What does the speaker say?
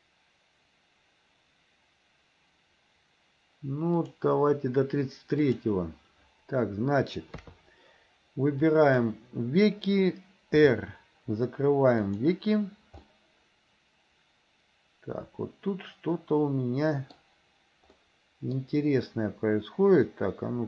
Ну, давайте до 33-го. Так, значит, выбираем веки R. Закрываем веки. Так, вот тут что-то у меня интересное происходит. Так, а ну